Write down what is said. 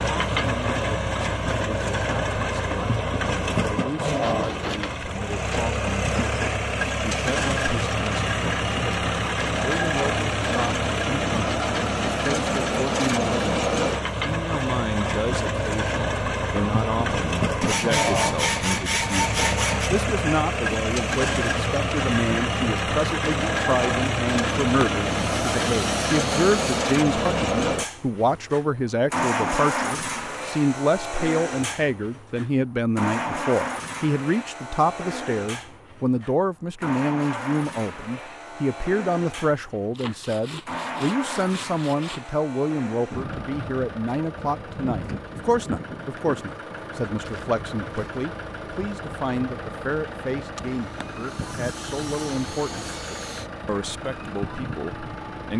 This was not the way in which it expected a man who was presently tried and hanged for murder to behave. He observed that James Hutchison, who watched over his actual departure, seemed less pale and haggard than he had been the night before. He had reached the top of the stairs when the door of Mr. Manley's room opened. He appeared on the threshold and said, "Will you send someone to tell William Roper to be here at 9 o'clock tonight?" "Of course not, of course not," said Mr. Flexen quickly, pleased to find that the ferret-faced gamekeeper attached so little importance to respectable people